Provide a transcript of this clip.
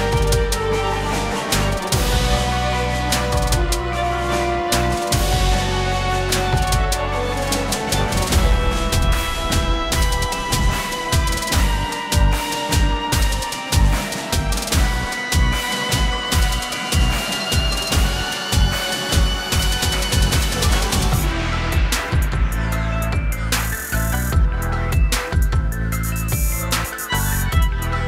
(no speech)